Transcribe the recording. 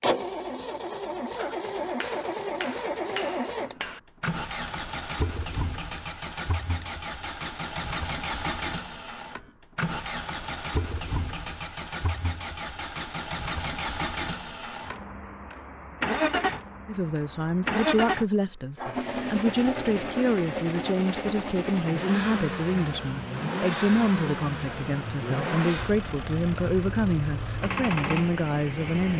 Of those times which luck has left us, and which illustrate curiously the change that has taken place in the habits of Englishmen. Eggs him on to the conflict against herself, and is grateful to him for overcoming her, a friend in the guise of an enemy.